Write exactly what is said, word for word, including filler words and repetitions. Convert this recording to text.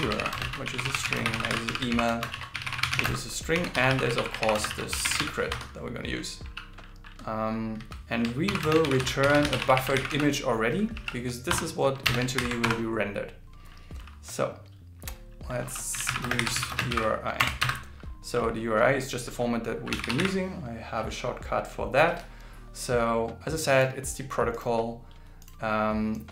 which is a string, there's an email, which is a string, and there's of course the secret that we're going to use. Um, and we will return a buffered image already, because this is what eventually will be rendered. So let's use U R I. So the U R I is just the format that we've been using. I have a shortcut for that. So as I said, it's the protocol. Um,